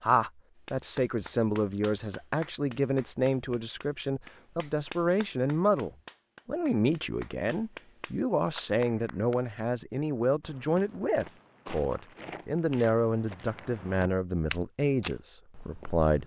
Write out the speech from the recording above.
Ha! That sacred symbol of yours has actually given its name to a description of desperation and muddle. When we meet you again, you are saying that no one has any will to join it with, Court, in the narrow and deductive manner of the Middle Ages, replied